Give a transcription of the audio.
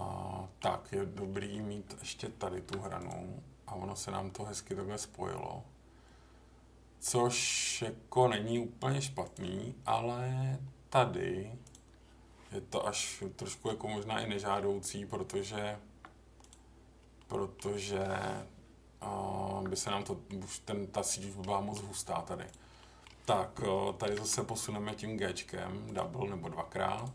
tak je dobrý mít ještě tady tu hranu a ono se nám to hezky takhle spojilo. Což jako není úplně špatný, ale tady je to až trošku jako možná i nežádoucí, protože by se nám to, ta síť už byla moc hustá tady. Tak, tady zase posuneme tím Gčkem, double nebo dvakrát.